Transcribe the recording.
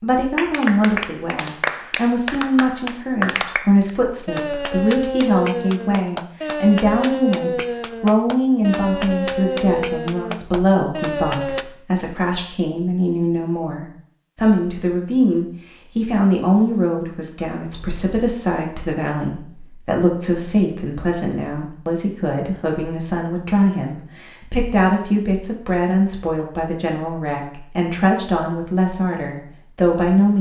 But he got on wonderfully well, and was feeling much encouraged when his foot slipped, the root he held gave way, and down he went, rolling and bumping to his death on the rocks below, he thought, as a crash came and he knew no more. Coming to the ravine, he found the only road was down its precipitous side to the valley, that looked so safe and pleasant now, as he could, hoping the sun would dry him, picked out a few bits of bread unspoiled by the general wreck, and trudged on with less ardor, though by no means